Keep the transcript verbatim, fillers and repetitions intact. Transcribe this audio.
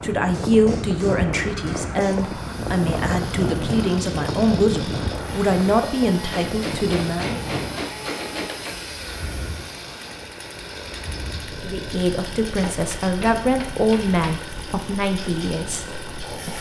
Should I yield to your entreaties, and, I may add, to the pleadings of my own bosom, would I not be entitled to demand the aid of the princess, a reverend old man of ninety years.